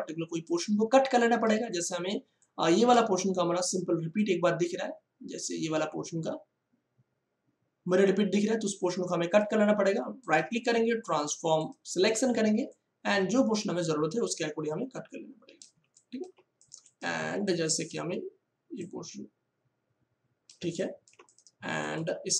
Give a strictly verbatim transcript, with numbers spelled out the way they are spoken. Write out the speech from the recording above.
Particular कोई portion को cut कर लेना पड़ेगा। जैसे हमें आ, ये वाला पोर्शन का हमारा सिंपल रिपीट एक बार दिख रहा है, जैसे ये वाला पोर्शन का मेरा रिपीट दिख रहा है, तो उस पोर्शन को हमें कट कर लेना पड़ेगा। राइट क्लिक करेंगे, ट्रांसफॉर्म सिलेक्शन करेंगे एंड जो पोर्शन हमें जरूरत है उसके अकॉर्डिंग हमें कट कर लेना पड़ेगा, ठीक है। एंड जैसे कि हमें ये पोर्शन ठीक है, एंड इस